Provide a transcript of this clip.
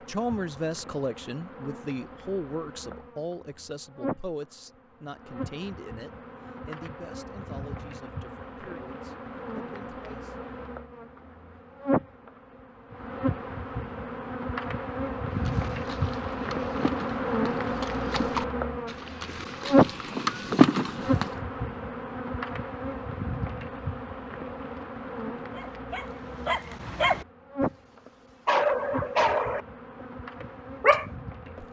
Chalmers' vast collection, with the whole works of all accessible poets not contained in it, and the best anthologies of different periods, have been placed.